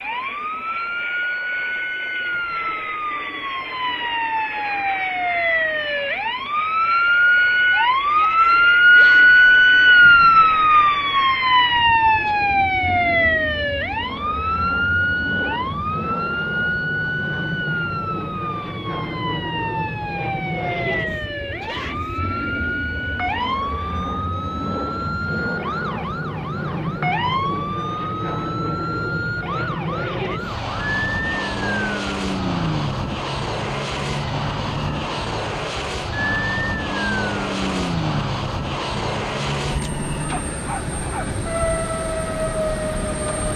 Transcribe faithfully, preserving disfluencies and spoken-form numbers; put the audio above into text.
(no speech)